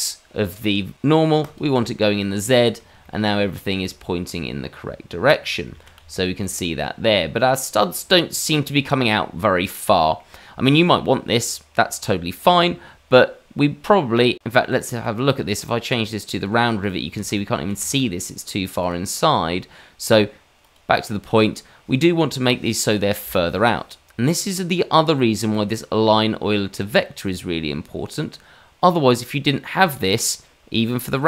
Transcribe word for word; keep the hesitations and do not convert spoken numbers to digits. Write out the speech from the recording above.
of the normal, we want it going in the Z, and now everything is pointing in the correct direction. So we can see that there, but our studs don't seem to be coming out very far. I mean, you might want this, that's totally fine, but we probably, in fact, let's have a look at this. If I change this to the round rivet, you can see we can't even see this, it's too far inside. So back to the point, we do want to make these so they're further out. And this is the other reason why this align Euler to vector is really important. Otherwise, if you didn't have this, even for the